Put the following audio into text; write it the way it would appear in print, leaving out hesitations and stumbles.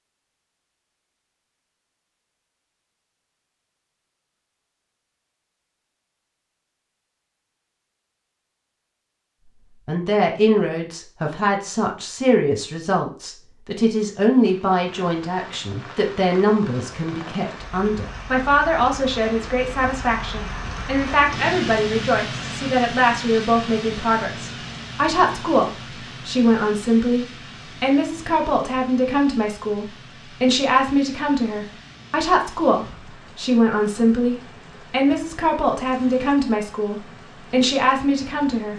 And their inroads have had such serious results that it is only by joint action that their numbers can be kept under. My father also showed his great satisfaction, and in fact everybody rejoiced to see that at last we were both making progress. I taught school, she went on simply, and Mrs. Carr-Boldt happened to come to my school, and she asked me to come to her. I taught school, she went on simply, and Mrs. Carr-Boldt happened to come to my school, and she asked me to come to her.